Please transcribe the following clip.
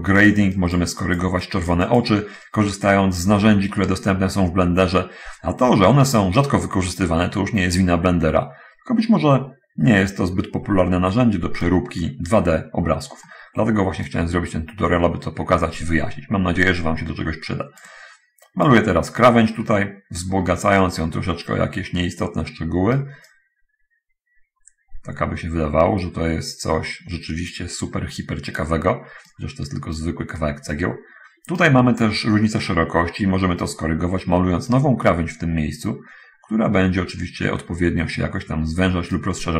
grading, możemy skorygować czerwone oczy, korzystając z narzędzi, które dostępne są w Blenderze. A to, że one są rzadko wykorzystywane, to już nie jest wina Blendera. Tylko być może nie jest to zbyt popularne narzędzie do przeróbki 2D obrazków. Dlatego właśnie chciałem zrobić ten tutorial, aby to pokazać i wyjaśnić. Mam nadzieję, że Wam się do czegoś przyda. Maluję teraz krawędź tutaj, wzbogacając ją troszeczkę o jakieś nieistotne szczegóły. Tak aby się wydawało, że to jest coś rzeczywiście super, hiper ciekawego. Chociaż to jest tylko zwykły kawałek cegieł. Tutaj mamy też różnicę szerokości i możemy to skorygować, malując nową krawędź w tym miejscu, która będzie oczywiście odpowiednio się jakoś tam zwężać lub rozszerzać